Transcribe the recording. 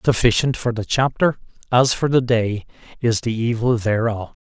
Sufficient for the chapter, as for the day, is the evil thereof.